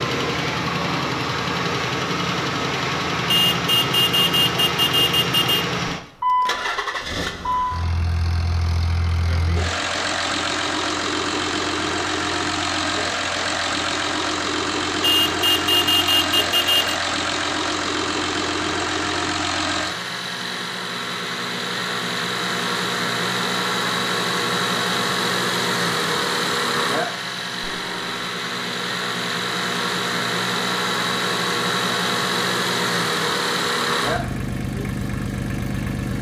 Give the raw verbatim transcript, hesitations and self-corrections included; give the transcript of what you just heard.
(no speech)